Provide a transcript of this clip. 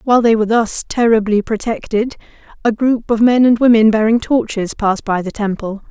While they were thus terribly protected, a group of men and women bearing torches passed by the temple,